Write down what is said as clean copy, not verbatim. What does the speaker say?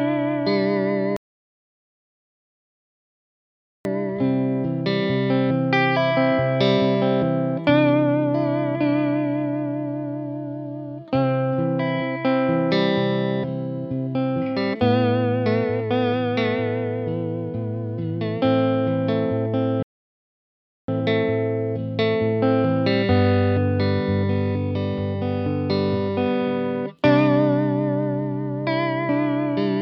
(no speech)